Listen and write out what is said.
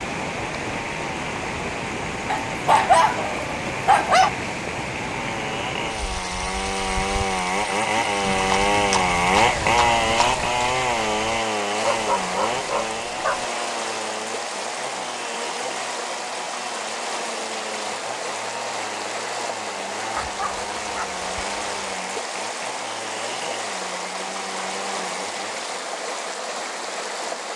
(no speech)